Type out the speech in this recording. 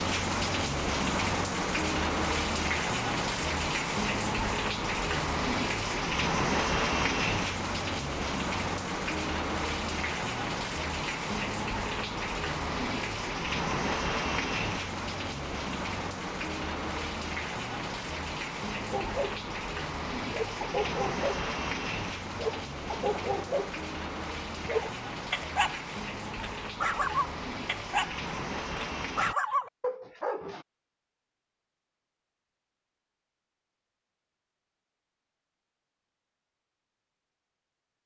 (no speech)